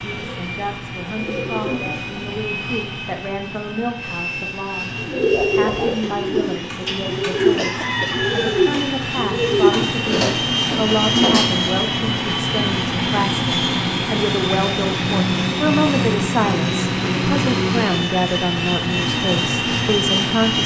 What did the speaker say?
The ducks were hungry crawfish in the little creek that ran from a milk house of logs, half hidden by willows at the edge of a forest. At the turn in the path Bobby took a look at a log cabin well heaped with stones and plaster, and with a well-built porch. For a moment there was silence. A puzzled frown gathered on the mountaineer's face. He was unconscious